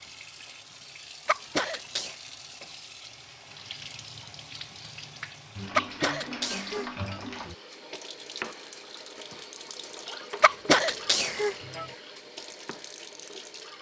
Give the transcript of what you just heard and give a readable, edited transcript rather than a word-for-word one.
(no speech)